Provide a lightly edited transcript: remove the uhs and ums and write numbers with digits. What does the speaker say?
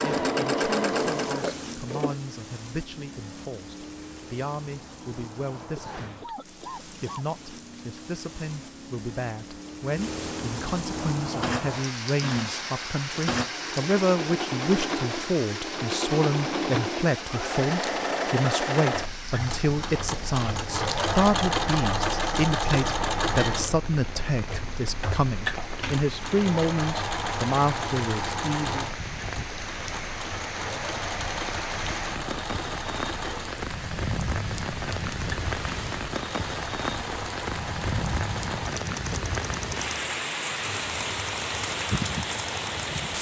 If the Training Service's commands are habitually enforced, the Army will be well disciplined. If not, this discipline will be bad. When, in consequence of heavy rains upcountry, a river which you wish to ford is swollen and flecked with foam, you must wait until it subsides. Startled beasts indicate that a sudden attack is coming. In his free moments, the master is easy.